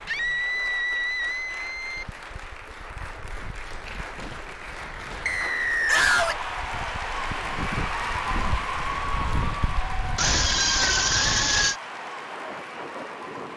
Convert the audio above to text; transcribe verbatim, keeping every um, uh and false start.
(no speech)